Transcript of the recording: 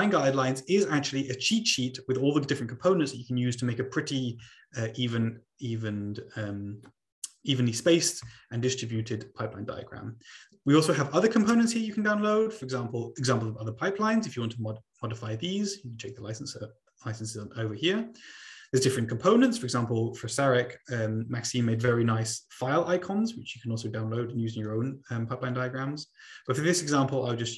guidelines is actually a cheat sheet with all the different components that you can use to make a pretty evenly spaced and distributed pipeline diagram. We also have other components here you can download. For example, examples of other pipelines. If you want to modify these, you can check the licenses over here. There's different components. For example, for Sarek, Maxime made very nice file icons, which you can also download and use in your own pipeline diagrams. But for this example, I'll just